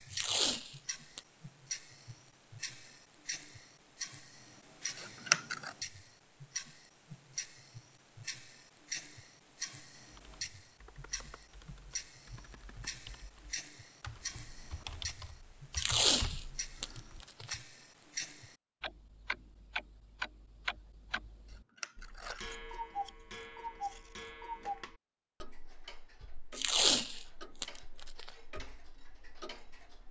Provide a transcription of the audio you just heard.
(no speech)